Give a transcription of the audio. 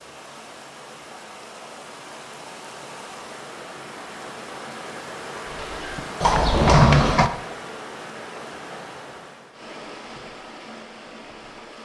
(no speech)